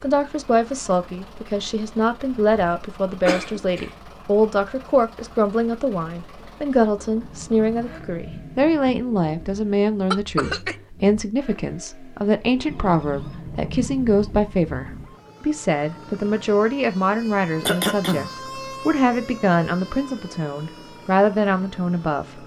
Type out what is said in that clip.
The doctor's wife is sulky because she has not been let out before the barrister's lady. Old Dr. Cork is grumbling at the wine, and Guttleton sneering at the cookery. Very late in life does a man learn the truth and significance of that ancient proverb that kissing goes by favor. It be said that the majority of modern writers on the subject would have it begun on the principal tone rather than on the tone above.